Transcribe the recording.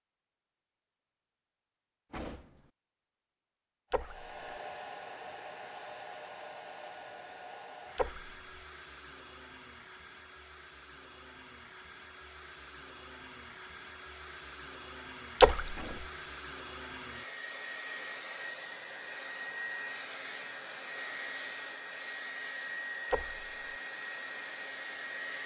(no speech)